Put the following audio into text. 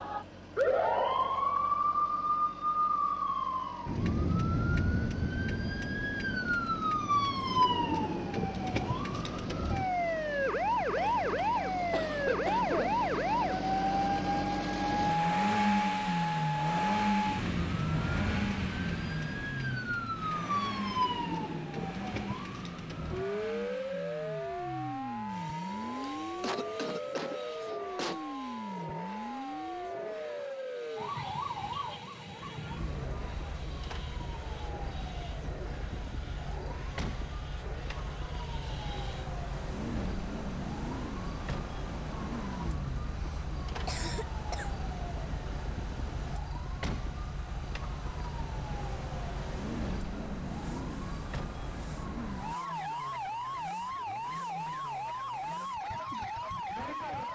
(no speech)